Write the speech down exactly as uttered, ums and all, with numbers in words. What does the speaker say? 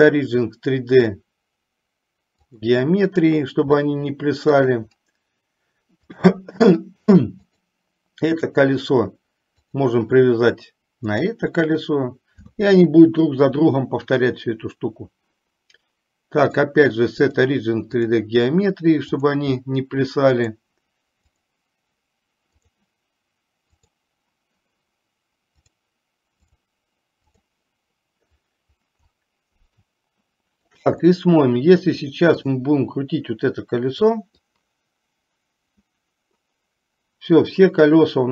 Origin три дэ геометрии, чтобы они не плясали. Это колесо можем привязать на это колесо, и они будут друг за другом повторять всю эту штуку. Так, опять же, Set Origin три дэ геометрии, чтобы они не плясали. Так, и смотрим, если сейчас мы будем крутить вот это колесо, все, все колеса у нас